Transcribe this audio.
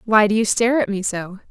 Why do you stare at me so?